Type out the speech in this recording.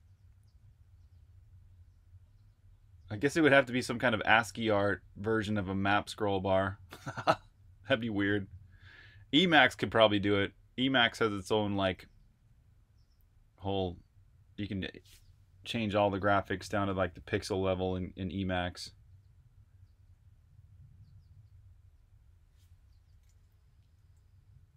I guess it would have to be some kind of ASCII art version of a map scroll bar. That'd be weird. Emacs could probably do it. Emacs has its own like whole, you can change all the graphics down to like the pixel level in Emacs.